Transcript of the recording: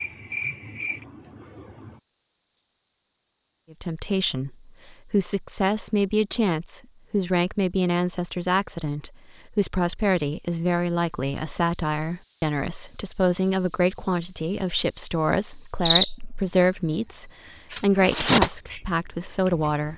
of temptation, whose success may be a chance, whose rank may be an ancestor's accident, whose prosperity is very likely a satire. Generous, disposing of a great quantity of ship's stores, claret, preserved meats, and great casks packed with soda water.